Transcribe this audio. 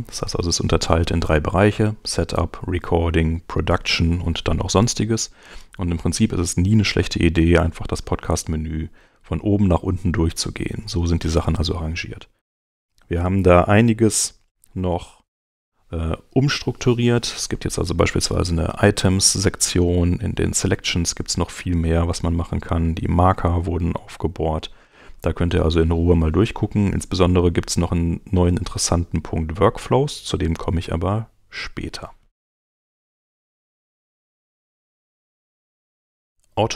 Das heißt also, es ist unterteilt in 3 Bereiche: Setup, Recording, Production und dann auch Sonstiges. Und im Prinzip ist es nie eine schlechte Idee, einfach das Podcast-Menü von oben nach unten durchzugehen. So sind die Sachen also arrangiert. Wir haben da einiges noch umstrukturiert. Es gibt jetzt also beispielsweise eine Items-Sektion. In den Selections gibt es noch viel mehr, was man machen kann. Die Marker wurden aufgebohrt. Da könnt ihr also in Ruhe mal durchgucken. Insbesondere gibt es noch einen neuen interessanten Punkt Workflows, zu dem komme ich aber später.